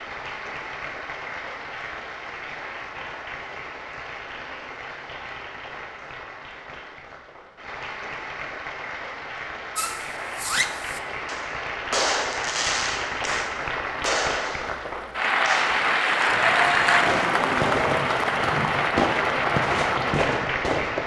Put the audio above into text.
(no speech)